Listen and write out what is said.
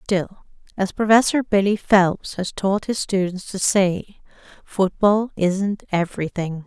Still, as Professor Billy Phelps has taught his students to say, football isn't everything.